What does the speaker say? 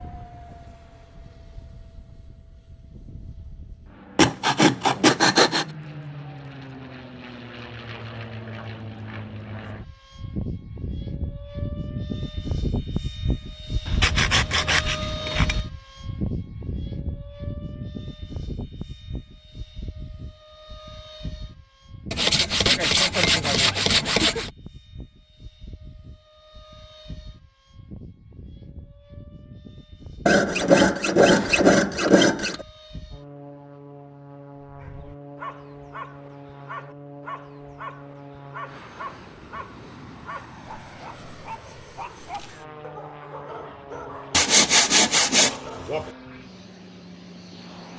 Walk it.